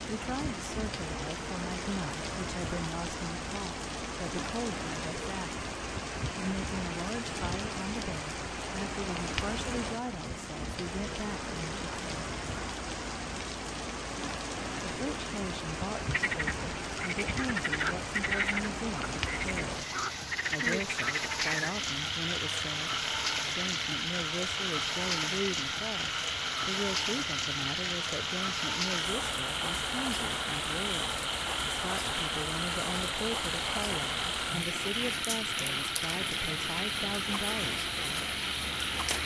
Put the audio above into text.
We tried to search a while for my gun, which had been lost in the fall, but the cold kept us out. And making a large fire on the bed, after we had partially dried ourselves, we went back to Mitchell. The French nation bought this bracelet, and it hangs in the Luxembourg Museum in Paris. I dare say, quite often, when it was said, James McNeill Whistler is growing rude and cross. The real truth of the matter was that James McNeill Whistler was hungry and worried. The Scotch people wanted to own the portrait of Carlyle, and the city of Glasgow was proud to pay $5,000 for it.